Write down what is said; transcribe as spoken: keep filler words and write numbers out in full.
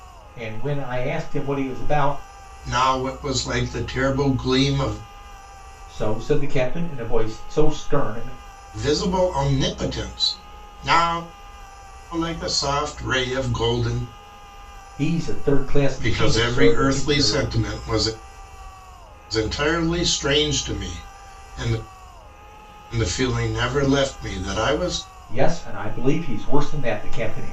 And when I asked him what he was about, now it was like the terrible gleam of... So, said the captain in a voice so stern. Visible omnipotence. Now, like a soft ray of golden. He's a third-class... Because every earthly sentiment was, was entirely strange to me. And the, and the feeling never left me that I was... Yes, and I believe he's worse than that, the captain